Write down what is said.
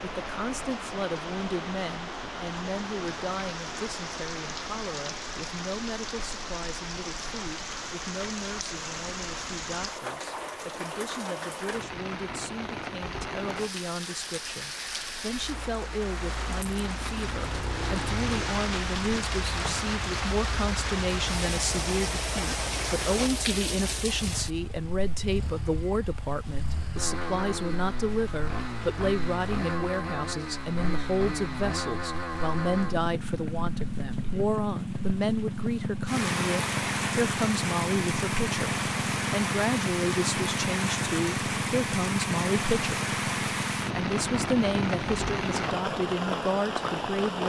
With the constant flood of wounded men, and men who were dying of dysentery and cholera, with no medical supplies and little food, with no nurses and only a few doctors, the condition of the British wounded soon became terrible beyond description. Then she fell ill with Crimean fever, and through the army the news was received with more consternation than a severe defeat. But owing to the inefficiency and red tape of the War Department, the supplies were not delivered, but lay rotting in warehouses and in the holds of vessels, while men died for the want of them. War on. The men would greet her coming with, "Here comes Molly with her pitcher." And gradually this was changed to, "Here comes Molly Pitcher." And this was the name that history has adopted in regard to the brave